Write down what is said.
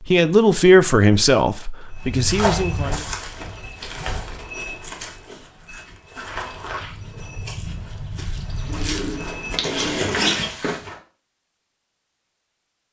He had little fear for himself, because he was inclined...